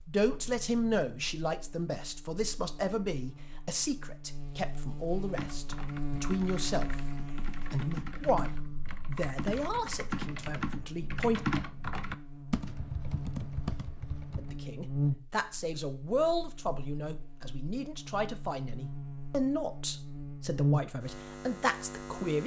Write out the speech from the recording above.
Don't let him know she likes them best, For this must ever be A secret kept from all the rest, Between yourself and me." "Why, there they are!" said the King triumphantly. "Point " said the King. "That saves a world of trouble, you know, as we needn't try to find any." "They're not," said the White Rabbit, "and that's the queer